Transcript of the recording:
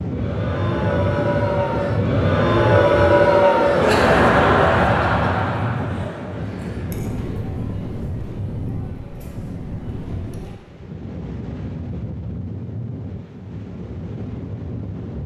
(no speech)